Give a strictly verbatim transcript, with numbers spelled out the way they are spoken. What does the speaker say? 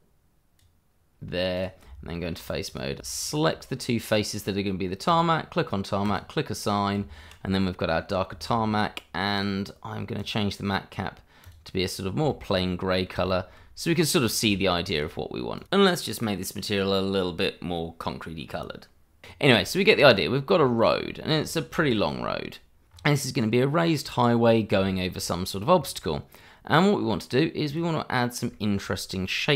there, and then go into face mode. Select the two faces that are going to be the tarmac, click on tarmac, click assign, and then we've got our darker tarmac, and I'm going to change the matte cap to be a sort of more plain grey colour, so we can sort of see the idea of what we want. And let's just make this material a little bit more concrete-y coloured. Anyway, so we get the idea. We've got a road, and it's a pretty long road. And this is going to be a raised highway going over some sort of obstacle. And what we want to do is we want to add some interesting shapes